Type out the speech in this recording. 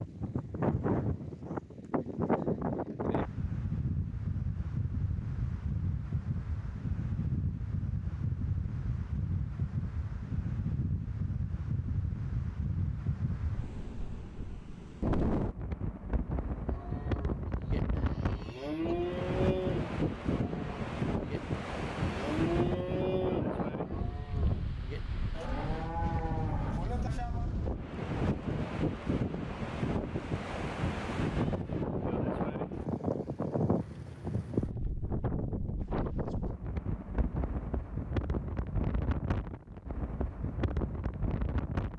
(no speech)